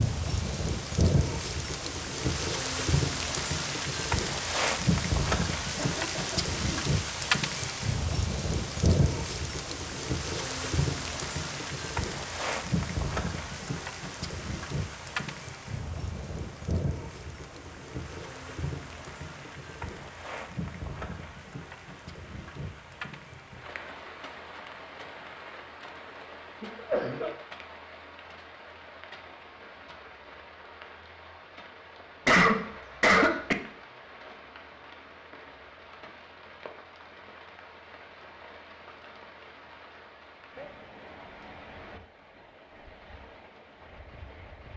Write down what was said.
(no speech)